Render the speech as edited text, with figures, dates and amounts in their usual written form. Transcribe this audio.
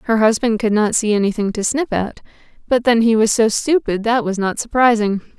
Her husband could not see anything to snip at, but then he was so stupid that was not surprising.